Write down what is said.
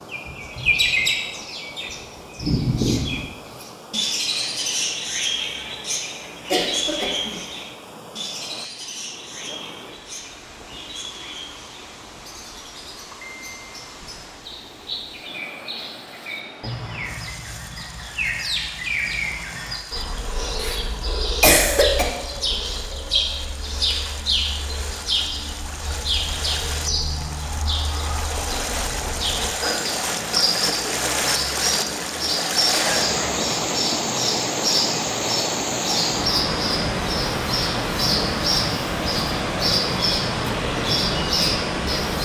(no speech)